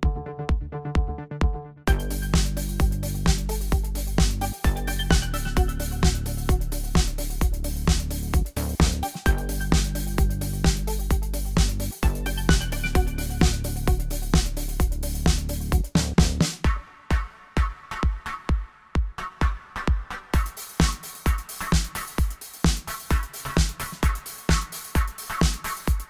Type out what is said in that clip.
(no speech)